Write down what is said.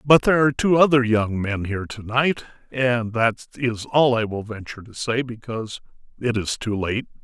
But there are two other young men here tonight, and that is all I will venture to say because it is too late.